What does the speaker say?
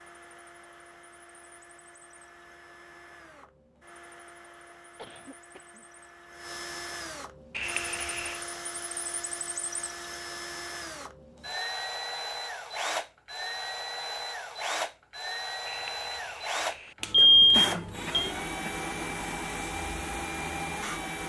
(no speech)